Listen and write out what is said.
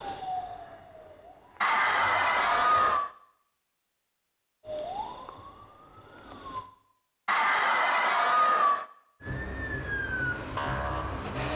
(no speech)